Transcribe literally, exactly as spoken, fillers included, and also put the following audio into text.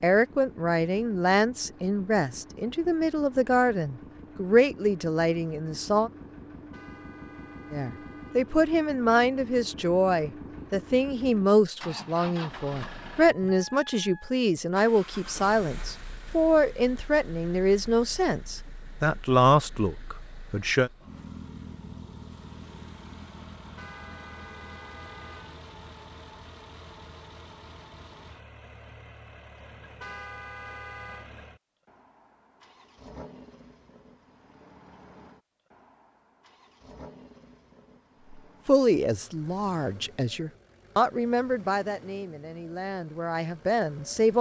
Eric went riding, lance in rest, into the middle of the garden, greatly delighting in the song there. They put him in mind of his joy, the thing he most was longing for. Threaten as much as you please, and I will keep silence, for in threatening there is no sense. That last look had shown fully as large as your not remembered by that name in any land where I have been, save